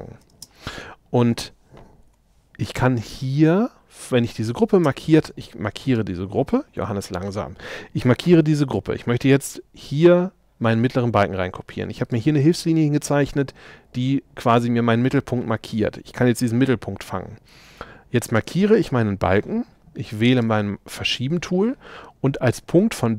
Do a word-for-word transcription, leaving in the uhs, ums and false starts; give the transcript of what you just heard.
Und ich kann hier, wenn ich diese Gruppe markiert, ich markiere diese Gruppe, Johannes Langsam, ich markiere diese Gruppe. Ich möchte jetzt hier meinen mittleren Balken reinkopieren. Ich habe mir hier eine Hilfslinie hingezeichnet, die quasi mir meinen Mittelpunkt markiert. Ich kann jetzt diesen Mittelpunkt fangen. Jetzt markiere ich meinen Balken, ich wähle mein Verschieben-Tool und als Punkt von